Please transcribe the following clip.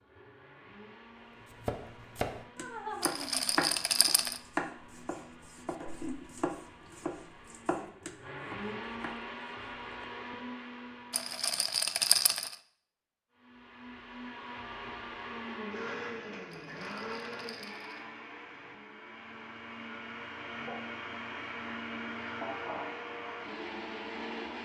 (no speech)